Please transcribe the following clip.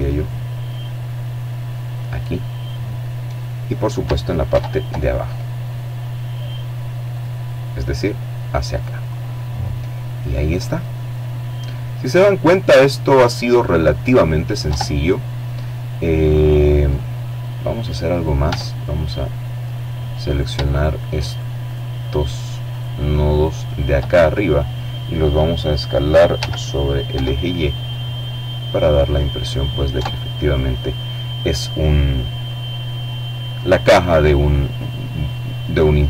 yo aquí y por supuesto en la parte de abajo, es decir, hacia acá. Y ahí está. Si se dan cuenta, esto ha sido relativamente sencillo. Vamos a hacer algo más. Vamos a seleccionar estos nodos de acá arriba y los vamos a escalar sobre el eje Y para dar la impresión pues de que efectivamente es la caja de un